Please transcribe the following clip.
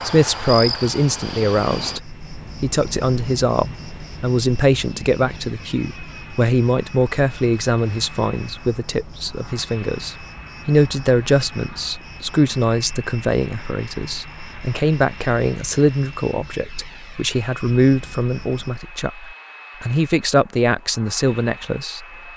Smith's pride was instantly aroused. He tucked it under his arm and was impatient to get back to the cube, where he might more carefully examine his finds with the tips of his fingers. He noted their adjustments, scrutinized the conveying apparatus, and came back carrying a cylindrical object which he had removed from an automatic chuck. And he fixed up the axe and the silver necklace,